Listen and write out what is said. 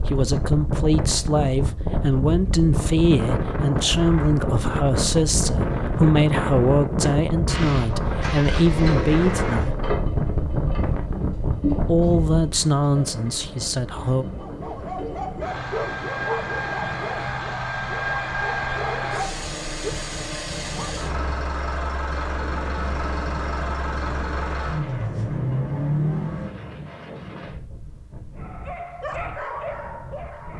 He was a complete slave, and went in fear and trembling of her sister, who made her work day and night, and even beat her. "All that's nonsense," he said hopefully.